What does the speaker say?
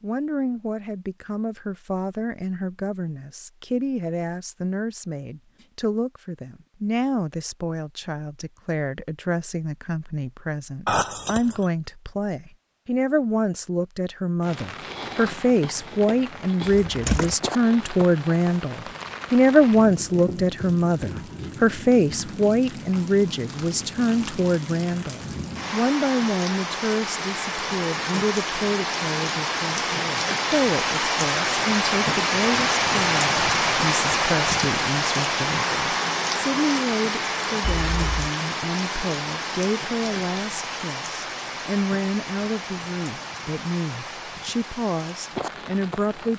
Wondering what had become of her father and her governess, Kitty had asked the nursemaid to look for them. "Now," the spoiled child declared, addressing the company present, "I'm going to play." She never once looked at her mother. Her face, white and rigid, was turned toward Randall. She never once looked at her mother. Her face, white and rigid, was turned toward Randall. One by one the tourists disappeared under the portico of the hotel. "Fill it, of course, and take the greatest care of it," Mrs. Presty answered gravely. Sydney laid her down again on the pillow, gave her a last kiss, and ran out of the room. But moved. She paused, and abruptly